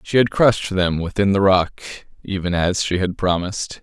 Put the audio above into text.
She had crushed them within the rock, even as she had promised.